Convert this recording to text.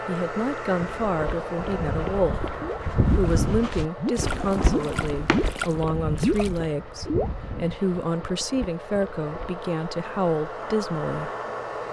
He had not gone far before he met a wolf, who was limping disconsolately along on 3 legs, and who, on perceiving Ferko, began to howl dismally.